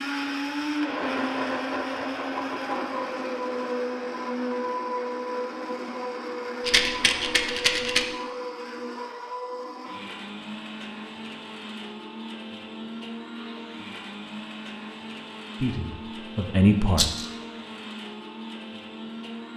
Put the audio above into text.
Of any part.